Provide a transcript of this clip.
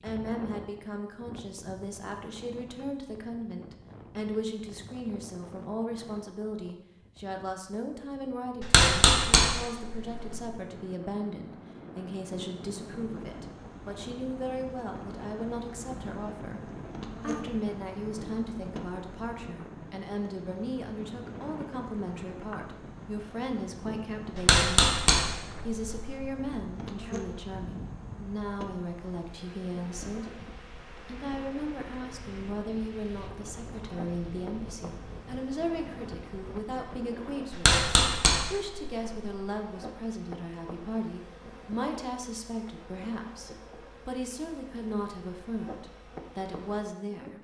had become conscious of this after she had returned to the convent, and wishing to screen herself from all responsibility, she had lost no time in writing to her to cause the projected supper to be abandoned, in case I should disapprove of it. But she knew very well that I would not accept her offer. After midnight it was time to think of our departure, and M. de Bernis undertook all the complimentary part. Your friend is quite captivating. He's a superior man, and truly charming. Now I recollect you, he answered, and I remember asking whether you were not the secretary of the embassy. An observing critic who, without being acquainted with us, wished to guess whether love was present at our happy party, might have suspected, perhaps, but he certainly could not have affirmed, that it was there.